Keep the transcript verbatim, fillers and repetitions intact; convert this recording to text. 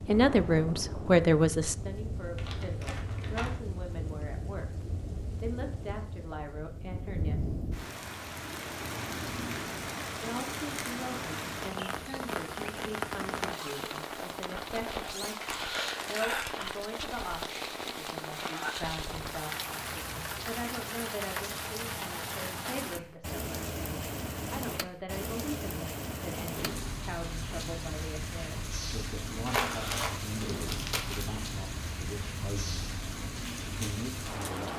In other rooms, where there was a stunning fur spindle, girls and women were at work. They looked after Lyra and her nymph. They all seemed to know her and returned her deeply contribution as an effect of life. Girls, I'm going to the office, even though he found himself. But I don't know that I wish to leave on a third table for someone. I don't know that I believe in this, said Andrew, cowed and troubled by the affair.